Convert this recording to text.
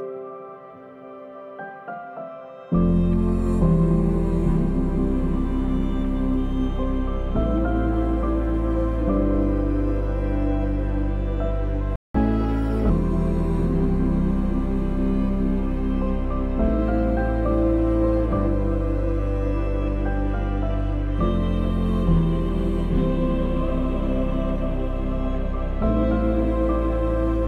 (no speech)